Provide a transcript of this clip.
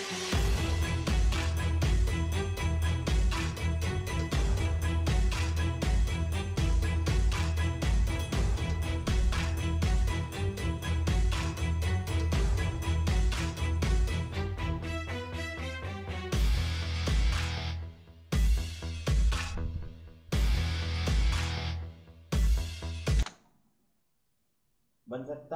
बन सकता